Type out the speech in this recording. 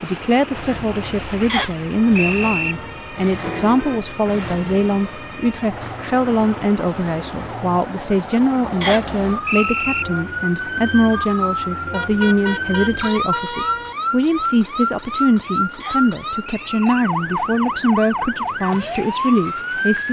It declared the stadholdership hereditary in the male line, and its example was followed by Zeeland, Utrecht, Gelderland and Overijssel, while the States-General in their turn made the captain and admiral-generalship of the Union hereditary offices. William seized his opportunity in September to capture Naarden before Luxembourg could advance to its relief, hastily